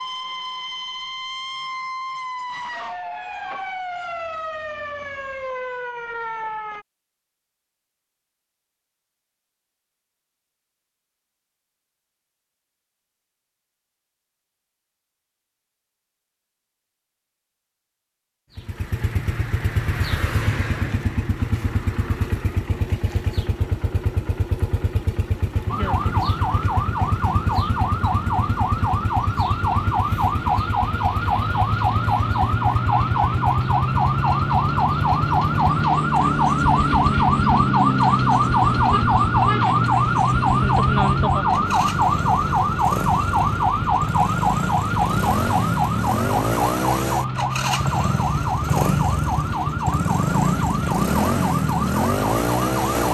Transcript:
(no speech)